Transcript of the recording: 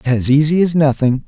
As easy as nothing.